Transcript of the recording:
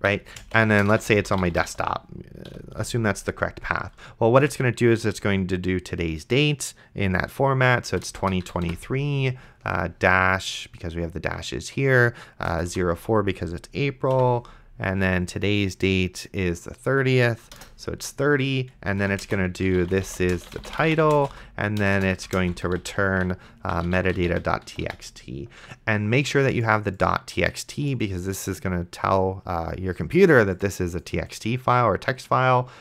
right? And then let's say it's on my desktop. Assume that's the correct path. Well, what it's going to do is it's going to do today's date in that format. So it's 2023 dash, because we have the dashes here, 04 because it's April. And then today's date is the 30th, so it's 30, and then it's going to do, this is the title, and then it's going to return metadata.txt. And make sure that you have the .txt, because this is going to tell your computer that this is a TXT file or text file.